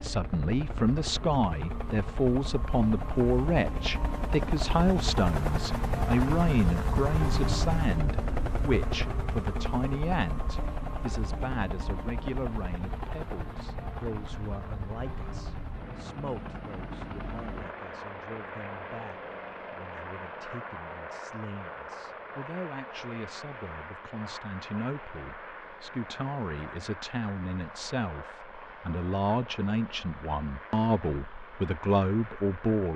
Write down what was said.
Suddenly, from the sky, there falls upon the poor wretch, thick as hailstones, a rain of grains of sand, which, for the tiny ant, is as bad as a regular rain of pebbles. Those who are unlike us smoked those who are like us and drove them back when they would have taken and slain us. Although actually a suburb of Constantinople, Scutari is a town in itself, and a large and ancient one, marble with a globe or ball